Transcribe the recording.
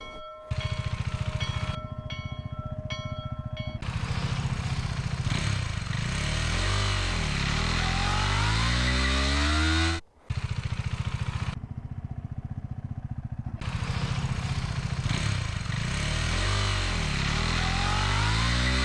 (no speech)